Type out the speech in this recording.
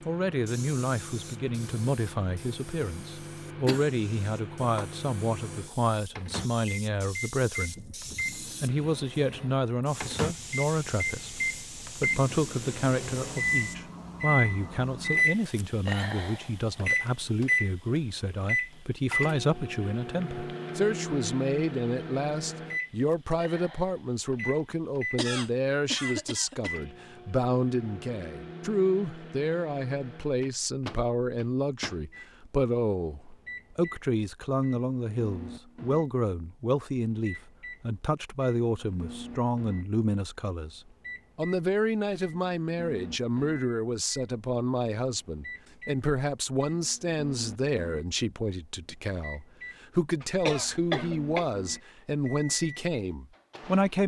Already the new life was beginning to modify his appearance. Already he had acquired somewhat of the quiet and smiling air of the brethren, and he was as yet neither an officer nor a Trappist, but partook of the character of each. "Why, you cannot say anything to a man with which he does not absolutely agree," said I, "but he flies up at you in a temper." Search was made, and at last your private apartments were broken open, and there she was discovered, bound and gagged. True, there I had place and power and luxury, but oh! Oak trees clung along the hills, well grown, wealthy in leaf, and touched by the autumn with strong and luminous colours. On the very night of my marriage, a murderer was set upon my husband, and perhaps one stands there, and she pointed to Tikal, who could tell us who he was and whence he came. When I came